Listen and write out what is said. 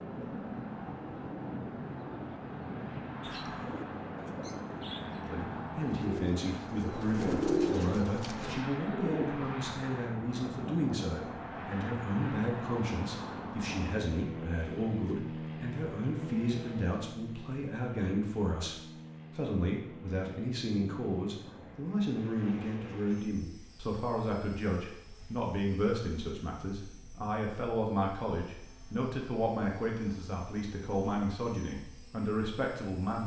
Fancy with a perimeter. Moreover, she will not be able to understand our reason for doing so, and her own bad conscience, if she has any, bad or good, and her own fears and doubts will play our game for us. Suddenly, without any seeming cause, the light in the room began to grow dim. So far as I could judge, not being versed in such matters, I, a fellow of my college, noted for what my acquaintances are pleased to call my misogyny, and a respectable man